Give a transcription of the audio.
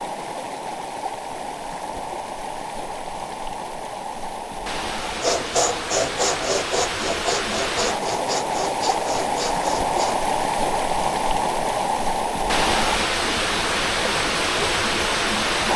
(no speech)